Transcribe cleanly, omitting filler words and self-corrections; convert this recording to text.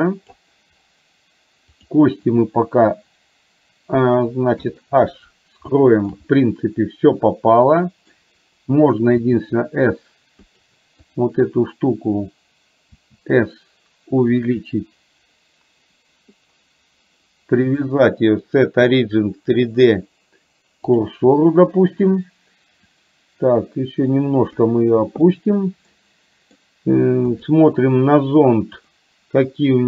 Кости мы пока, значит, H скроем. В принципе, все попало. Можно единственное S, вот эту штуку S увеличить. Привязать ее с Set Origin к 3D курсору, допустим. Так, еще немножко мы ее опустим. Смотрим на зонд, какие у